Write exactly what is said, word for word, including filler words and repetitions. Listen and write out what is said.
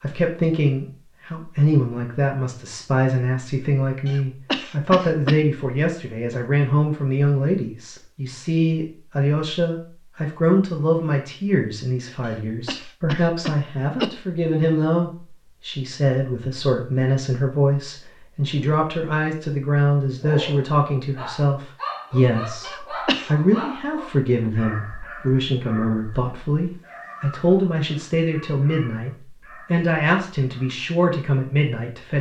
I've kept thinking how anyone like that must despise a nasty thing like me. I thought that the day before yesterday as I ran home from the young ladies. You see, Alyosha, I've grown to love my tears in these five years. Perhaps I haven't forgiven him, though, she said with a sort of menace in her voice, and she dropped her eyes to the ground as though she were talking to herself. Yes, I really have forgiven him, Grushenka murmured thoughtfully. I told him I should stay there till midnight, and I asked him to be sure to come at midnight to fetch